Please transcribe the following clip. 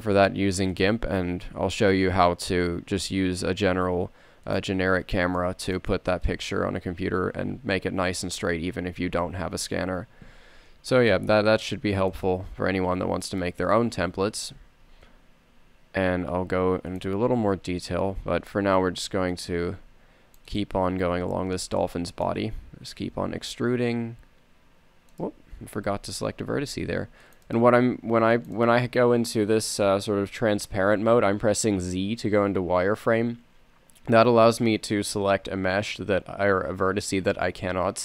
for that using GIMP, and I'll show you how to just use a generic camera to put that picture on a computer and make it nice and straight even if you don't have a scanner. So yeah, that should be helpful for anyone that wants to make their own templates. And I'll go and do a little more detail, but for now we're just going to keep on going along this dolphin's body. Just keep on extruding. Whoop, I forgot to select a vertex there. And when I go into this sort of transparent mode, I'm pressing Z to go into wireframe. That allows me to select a mesh or a vertex that I cannot